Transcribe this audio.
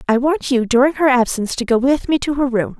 I want you, during her absence, to go with me to her room.